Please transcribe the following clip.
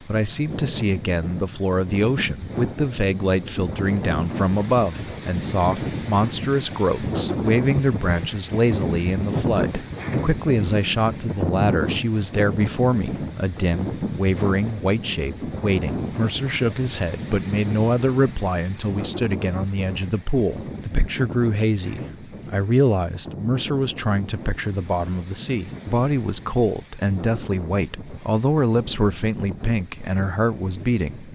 but I seemed to see again the floor of the ocean, with the vague light filtering down from above, and soft, monstrous growths waving their branches lazily in the flood. Quickly as I shot to the ladder, she was there before me, a dim, wavering, white shape, waiting. Mercer shook his head, but made no other reply until we stood again on the edge of the pool. The picture grew hazy. I realized Mercer was trying to picture the bottom of the sea. Her body was cold and deathly white, although her lips were faintly pink and her heart was beating.